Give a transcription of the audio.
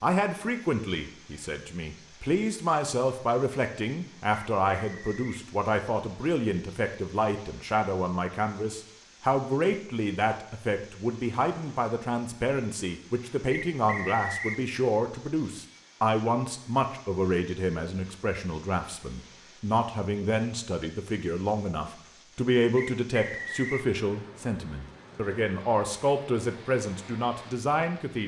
I had frequently, he said to me, pleased myself by reflecting, after I had produced what I thought a brilliant effect of light and shadow on my canvas, how greatly that effect would be heightened by the transparency which the painting on glass would be sure to produce. I once much overrated him as an expressional draftsman, not having then studied the figure long enough to be able to detect superficial sentiment. Again, our sculptors at present do not design cathedrals